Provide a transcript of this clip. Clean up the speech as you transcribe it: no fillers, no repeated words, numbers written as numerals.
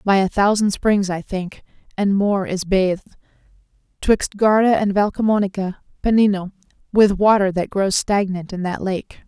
By 1,000 springs, I think, and more is bathed. Twixt Garda and Valcamonica, Penino, with water that grows stagnant in that lake.